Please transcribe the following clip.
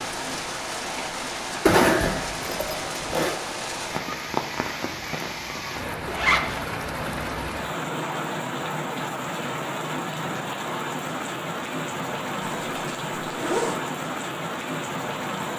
(no speech)